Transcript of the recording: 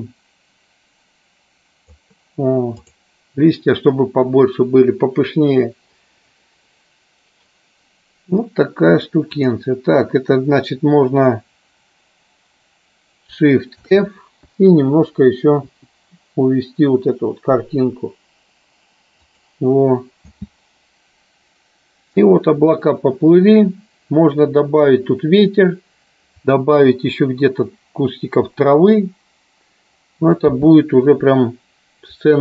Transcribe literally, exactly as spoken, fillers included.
Вот. Листья, чтобы побольше были, попышнее. Вот такая штукенция. Так, это значит можно Shift F и немножко еще увести вот эту вот картинку. Вот. И вот облака поплыли. Можно добавить тут ветер, добавить еще где-то кустиков травы. Это будет уже прям сцена.